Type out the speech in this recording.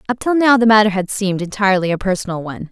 Up till now, the matter had seemed entirely a personal one.